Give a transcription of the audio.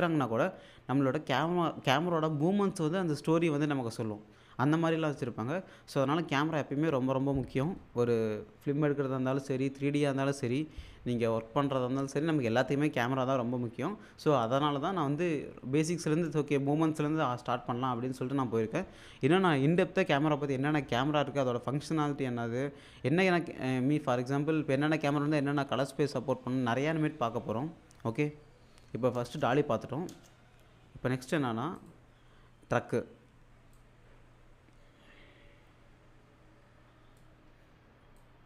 கூட நம்மளோட கேமராவோட மூமெண்ட்ஸ் வந்து அந்த ஸ்டோரி வந்து நமக்கு சொல்லும். அந்த மாதிரிலாம் வச்சுருப்பாங்க. ஸோ அதனால் கேமரா எப்பயுமே ரொம்ப ரொம்ப முக்கியம். ஒரு ஃபிலிம் எடுக்கிறதா இருந்தாலும் சரி, 3Dயாக இருந்தாலும் சரி, நீங்கள் ஒர்க் பண்ணுறதா இருந்தாலும் சரி, நமக்கு எல்லாத்தையுமே கேமரா தான் ரொம்ப முக்கியம். ஸோ அதனால தான் நான் வந்து பேசிக்ஸ்லேருந்து ஓகே மூமெண்ட்ஸ்லேருந்து ஸ்டார்ட் பண்ணலாம் அப்படின்னு சொல்லிட்டு நான் போயிருக்கேன். இன்னும் நான் இன்டெப்த்தாக கேமரா பற்றி என்னென்ன கேமரா இருக்குது, அதோட ஃபங்க்ஷனாலிட்டி என்னது, ஃபார் எக்ஸாம்பிள் இப்போ என்னென்ன கேமரா வந்து என்னென்ன கலர் ஸ்பேஸ் சப்போர்ட் பண்ணணும் நிறையா இனிமேட் பார்க்க போகிறோம். ஓகே, இப்போ ஃபஸ்ட்டு டாலி பார்த்துட்டோம். இப்போ நெக்ஸ்ட் என்னென்னா ட்ரக்கு.